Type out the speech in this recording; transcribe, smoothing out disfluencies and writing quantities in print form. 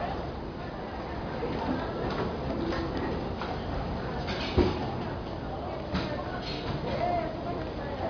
(no speech)